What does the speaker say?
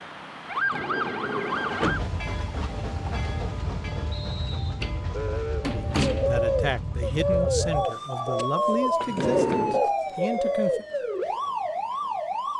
That attacked the hidden center of the loveliest existence. The